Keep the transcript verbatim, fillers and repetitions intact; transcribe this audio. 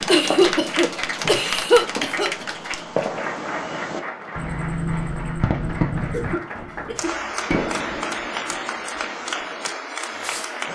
(no speech)